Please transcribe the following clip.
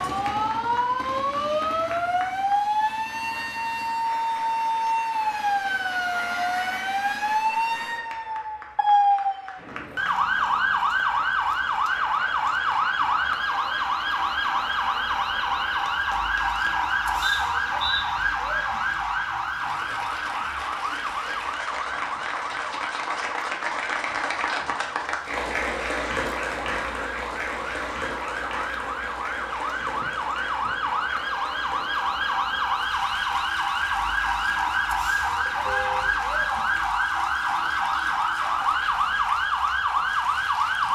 (no speech)